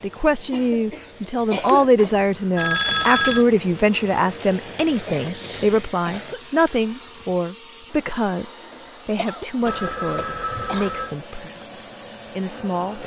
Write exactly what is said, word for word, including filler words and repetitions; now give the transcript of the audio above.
They question you, you tell them all they desire to know. Afterward, if you venture to ask them anything, they reply, nothing, or because. They have too much authority. It makes them proud. In a small,